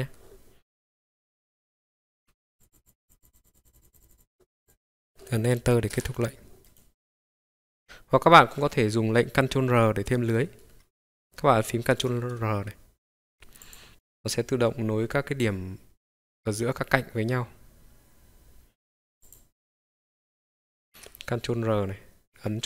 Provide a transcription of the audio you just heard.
Ấn Enter để kết thúc lệnh. Hoặc các bạn cũng có thể dùng lệnh Ctrl R để thêm lưới. Các bạn phím Ctrl R này. Nó sẽ tự động nối các cái điểm ở giữa các cạnh với nhau. Ctrl R này, ấn